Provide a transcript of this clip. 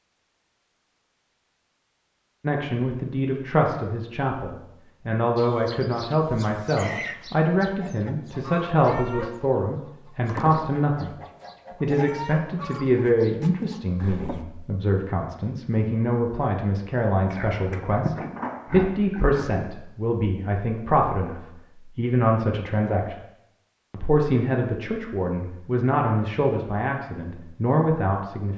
connection with the deed of trust of his chapel, and although I could not help him myself, I directed him to such help as was thorough and cost him nothing. "It is expected to be a very interesting meeting," observed Constance, making no reply to Miss Caroline's special request. 50% will be, I think, profit enough, even on such a transaction." The porcine head of the churchwarden was not on his shoulders by accident, nor without significance.